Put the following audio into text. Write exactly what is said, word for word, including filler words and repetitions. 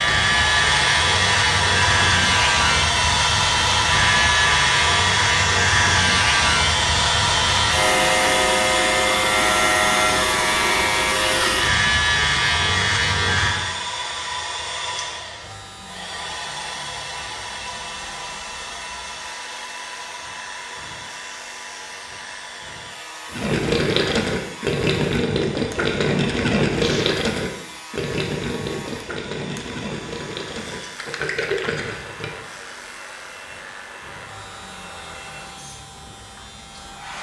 (no speech)